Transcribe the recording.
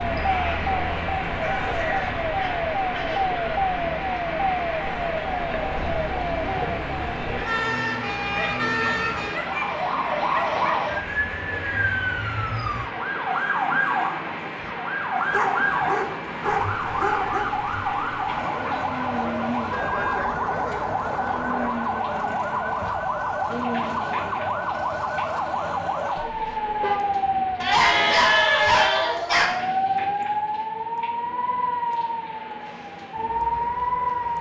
(no speech)